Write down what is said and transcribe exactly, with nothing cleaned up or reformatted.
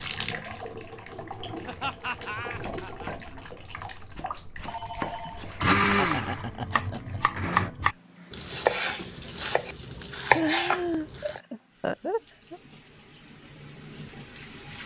(no speech)